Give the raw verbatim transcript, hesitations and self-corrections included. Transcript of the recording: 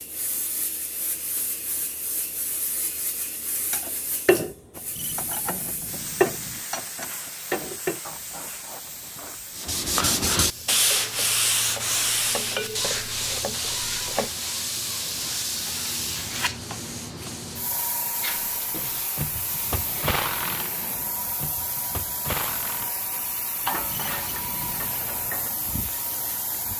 (no speech)